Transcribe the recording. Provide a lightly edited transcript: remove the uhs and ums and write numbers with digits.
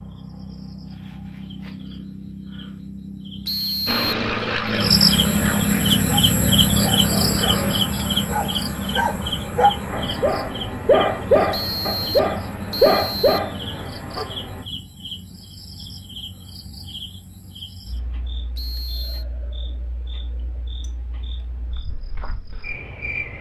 (no speech)